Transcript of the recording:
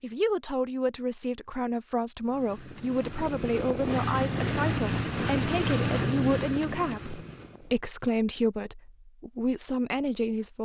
If you were told you were to receive the crown of France tomorrow, you would probably open your eyes a trifle and take it as you would a new cap," exclaimed Hubert, with some energy in his voice.